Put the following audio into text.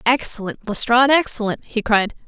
"Excellent, Lestrade, excellent!" he cried.